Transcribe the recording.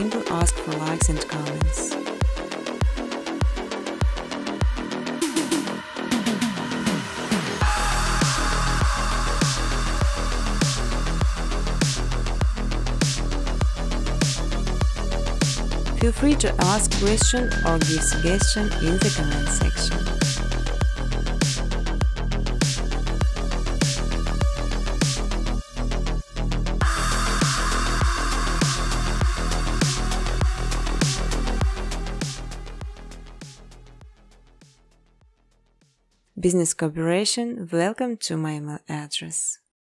to ask for likes and comments. Feel free to ask questions or give suggestions in the comment section. Business cooperation, welcome to my email address.